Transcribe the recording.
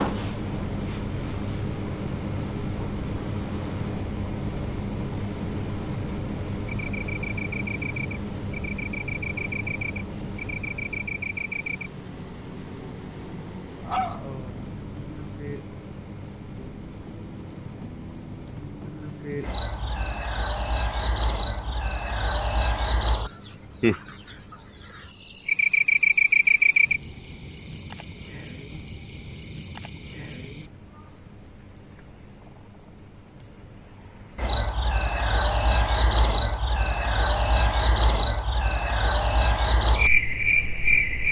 (no speech)